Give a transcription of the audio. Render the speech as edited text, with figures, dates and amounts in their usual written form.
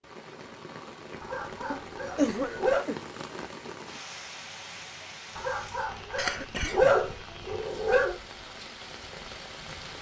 (no speech)